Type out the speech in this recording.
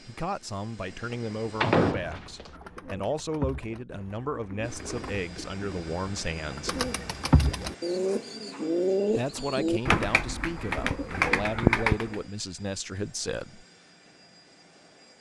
He caught some by turning them over on their backs, and also located a number of nests of eggs under the warm sands. That's what I came down to speak about, and the lad related what Mrs. Nestor had said.